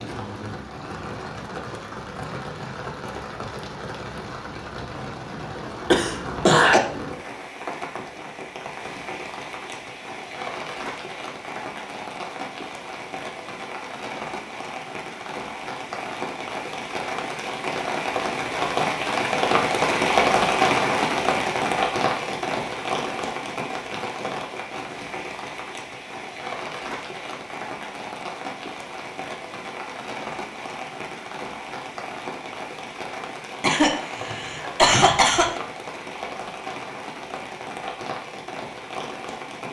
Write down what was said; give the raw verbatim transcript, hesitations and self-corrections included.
(no speech)